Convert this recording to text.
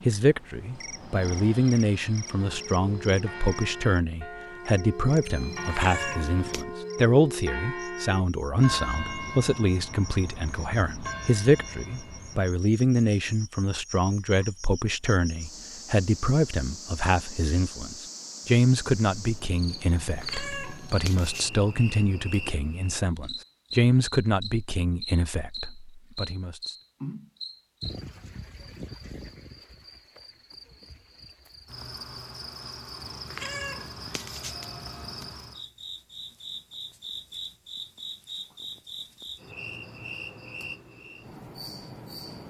His victory, by relieving the nation from the strong dread of popish tyranny, had deprived him of half his influence. Their old theory, sound or unsound, was at least complete and coherent. His victory, by relieving the nation from the strong dread of popish tyranny, had deprived him of half his influence. James could not be king in effect, but he must still continue to be king in semblance. James could not be king in effect, but he must...